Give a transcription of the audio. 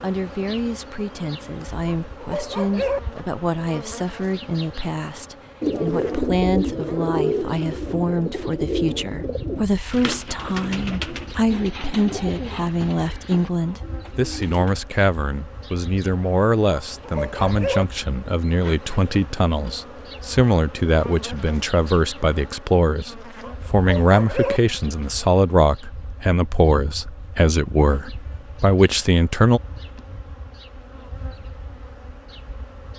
Under various pretenses, I am questioned about what I have suffered in the past and what plans of life I have formed for the future. For the first time, I repented having left England. This enormous cavern was neither more or less than the common junction of nearly 20 tunnels, similar to that which had been traversed by the explorers, forming ramifications in the solid rock and the pores, as it were, by which the internal